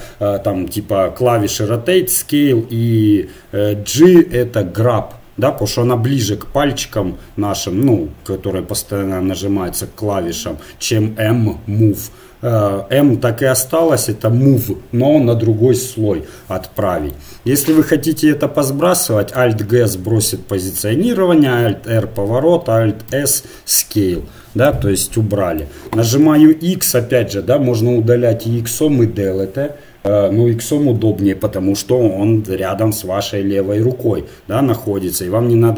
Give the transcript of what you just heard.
там типа клавиши Rotate, Scale и G это Grab. Да, потому что она ближе к пальчикам нашим, ну, которые постоянно нажимаются к клавишам, чем M, Move. M так и осталось, это Move, но на другой слой отправить. Если вы хотите это посбрасывать, Alt-G сбросит позиционирование, Alt-R поворот, Alt-S Scale. Да, то есть убрали. Нажимаю X, опять же, да, можно удалять и X, и Delete. Ну, X удобнее, потому что он рядом с вашей левой рукой, да, находится, и вам не надо